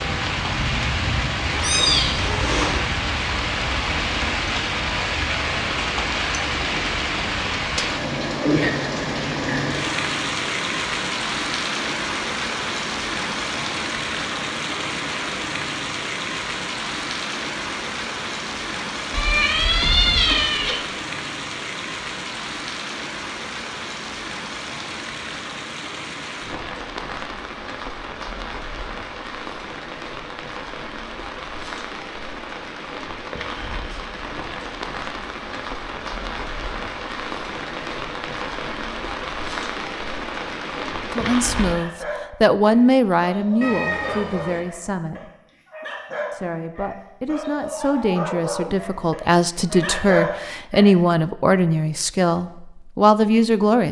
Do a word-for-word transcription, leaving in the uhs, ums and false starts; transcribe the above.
And smooth, that one may ride a mule to the very summit. Sorry, but it is not so dangerous or difficult as to deter anyone of ordinary skill, while the views are glorious.